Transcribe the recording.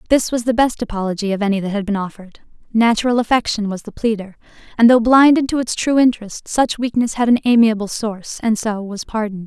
This was the best apology of any that had been offered. Natural affection was the pleader, and though blinded to its true interest, such weakness had an amiable source, and so was pardoned.